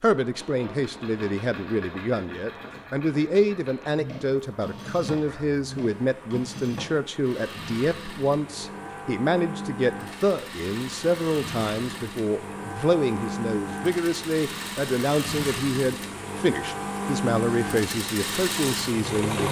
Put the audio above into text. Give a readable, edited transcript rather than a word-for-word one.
Herbert explained hastily that he hadn't really begun yet, and with the aid of an anecdote about a cousin of his who had met Winston Churchill at Dieppe once, he managed to get "the" in several times before blowing his nose vigorously and announcing that he had finished. His Mallory faces the approaching season with